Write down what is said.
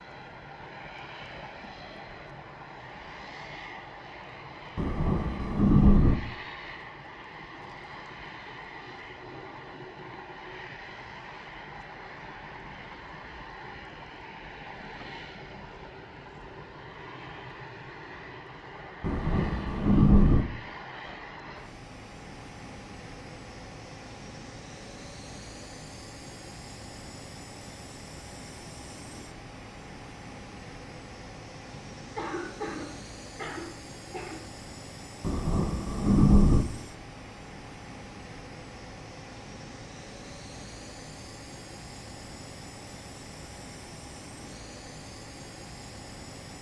(no speech)